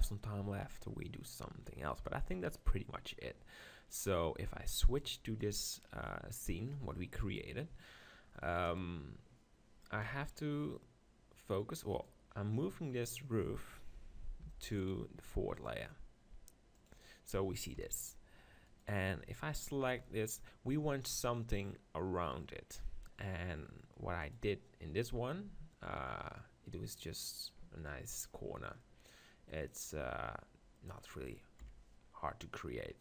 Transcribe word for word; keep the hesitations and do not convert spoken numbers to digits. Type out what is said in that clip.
some time left, we do something else. But I think that's pretty much it. So if I switch to this uh, scene, what we created, um, I have to focus, well, I'm moving this roof to the forward layer. So we see this. And if I select this, we want something around it. And what I did in this one, uh, it was just a nice corner. It's uh, not really hard to create.